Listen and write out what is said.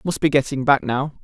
Must be getting back now.